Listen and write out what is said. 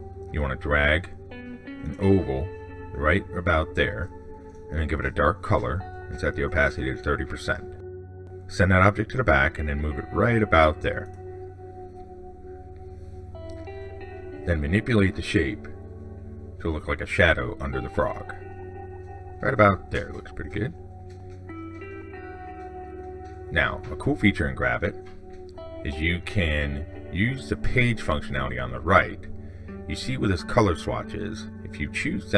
You want to drag an oval right about there, and then give it a dark color and set the opacity to 30%. Send that object to the back and then move it right about there. Then manipulate the shape to look like a shadow under the frog. Right about there looks pretty good. Now, a cool feature in Gravit is you can use the page functionality on the right. You see where this color swatch is. If you choose